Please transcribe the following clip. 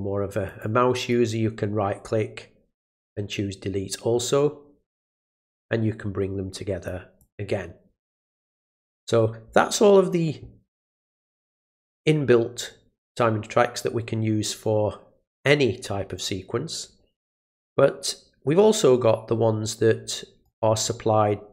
more of a mouse user, you can right click and choose delete also, and you can bring them together again. So that's all of the inbuilt timing tracks that we can use for any type of sequence. But we've also got the ones that are supplied